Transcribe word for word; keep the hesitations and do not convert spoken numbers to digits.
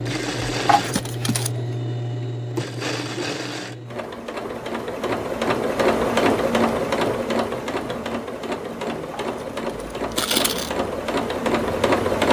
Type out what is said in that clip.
(no speech)